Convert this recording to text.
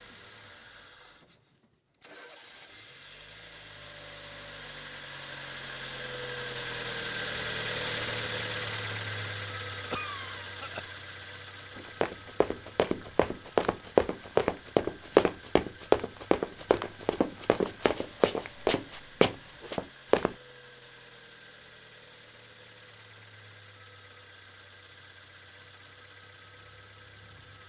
(no speech)